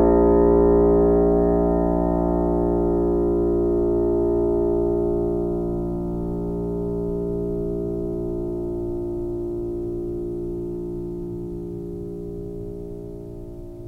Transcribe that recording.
(no speech)